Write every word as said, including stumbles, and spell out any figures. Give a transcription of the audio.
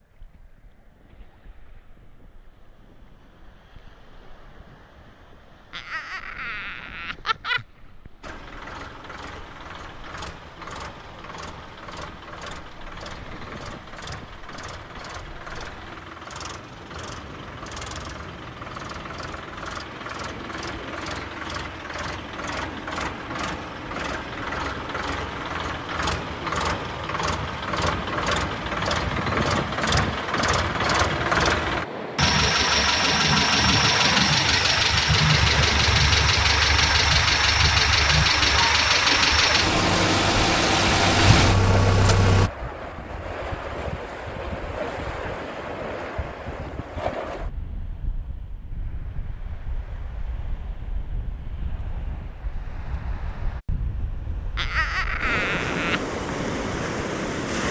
(no speech)